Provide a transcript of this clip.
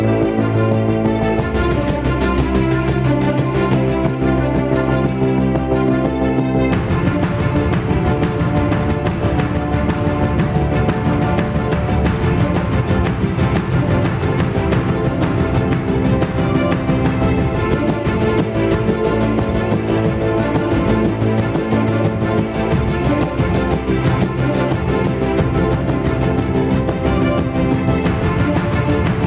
(no speech)